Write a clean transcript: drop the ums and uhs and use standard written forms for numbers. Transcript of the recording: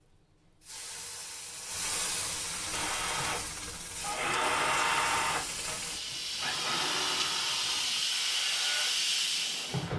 (no speech)